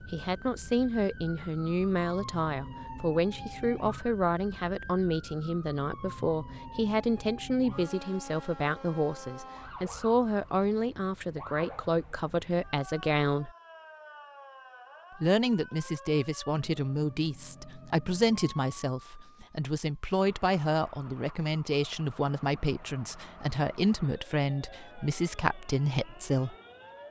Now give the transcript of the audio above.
He had not seen her in her new male attire, for when she threw off her riding habit on meeting him the night before, he had intentionally busied himself about the horses, and saw her only after the great cloak covered her as a gown. Learning that Mrs. Davis wanted a modiste, I presented myself, and was employed by her on the recommendation of one of my patrons and her intimate friend, Mrs. Captain Hetzel.